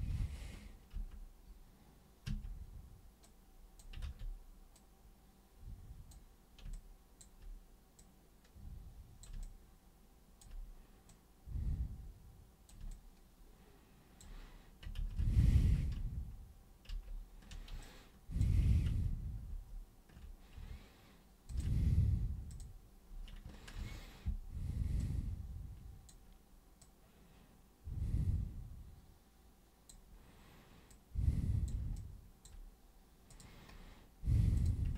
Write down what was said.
(no speech)